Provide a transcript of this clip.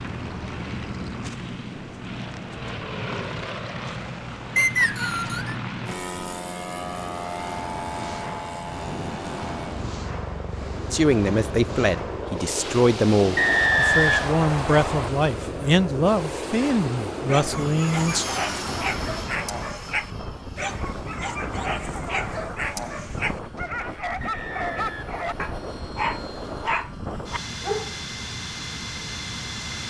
Pursuing them as they fled, he destroyed them all. The fresh warm breath of life and love fanned me, rustling and